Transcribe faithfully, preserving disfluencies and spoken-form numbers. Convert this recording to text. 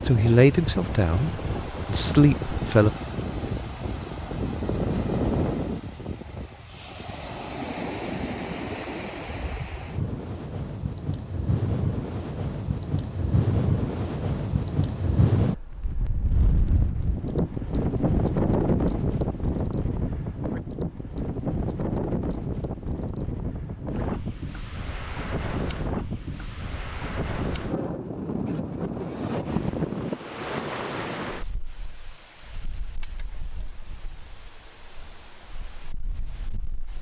So he laid himself down, and sleep fell upon him.